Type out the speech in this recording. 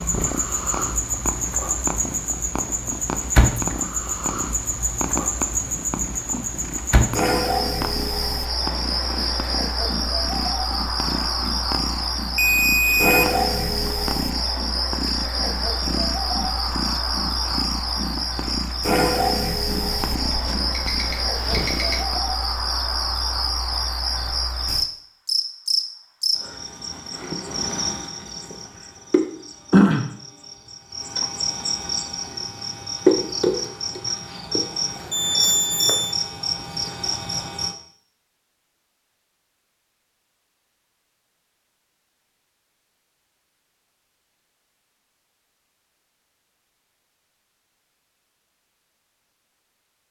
(no speech)